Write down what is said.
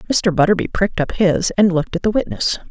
Mr. Butterby pricked up his and looked at the witness.